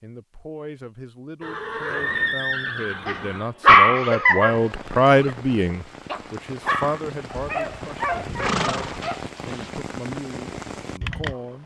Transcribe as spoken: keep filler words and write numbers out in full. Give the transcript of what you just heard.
In the poise of his little pale-crowned head did there not sit all that wild pride of being, which his father had hardly crushed when he took Mamie from the corn,